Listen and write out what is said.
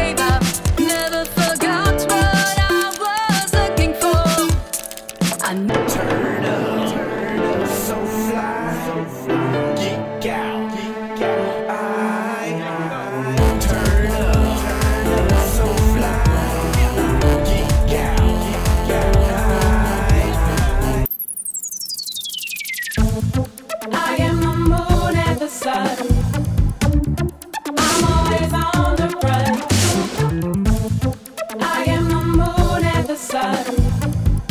Never forgot what I was looking for. Turn up, so fly, geek out. Turn up, so fly, geek out. I am the moon and the sun. I'm always on the run. I am the moon and the sun.